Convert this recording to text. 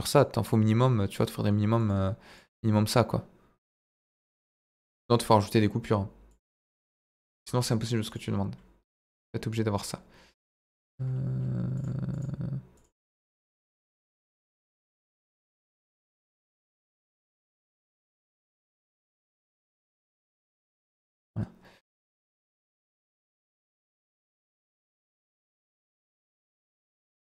Pour ça, t'en faut minimum, tu vois, il faudrait minimum ça, quoi. Sinon, il faut rajouter des coupures. Sinon, c'est impossible ce que tu demandes. Tu vas être obligé d'avoir ça. Voilà.